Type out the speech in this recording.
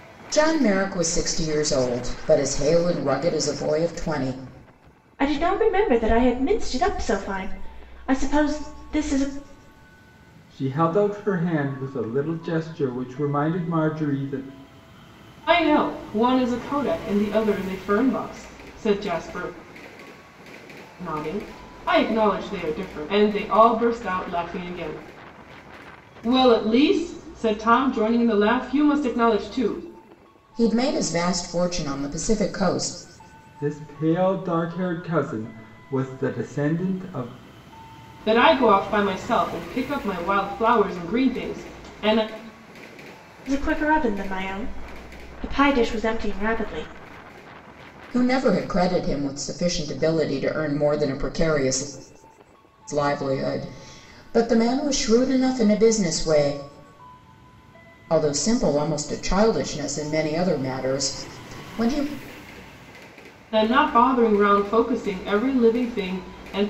John Merrick was 60 years old, but as hale and rugged as a boy of 20. I did not remember that I had minced it up so fine. I suppose this is a... She held out her hand with a little gesture which reminded Marjorie that... I know, one is a kodak and the other is a fern box, said Jasper, nodding. I acknowledge they are different, and they all burst out laughing again. Well, at least, said Tom, joining in the laugh, you must acknowledge too. He'd made his vast fortune on the Pacific coast. This pale, dark-haired cousin was the descendant of... That I go off by myself and pick up my wild flowers and green things, and it was a quicker oven than my own. The pie dish was emptying rapidly. Who never had credited him with sufficient ability to earn more than a precarious livelihood. But the man was shrewd enough in a business way, although simple almost to childishness in many other matters, when he... And not bothering round focusing every living thing and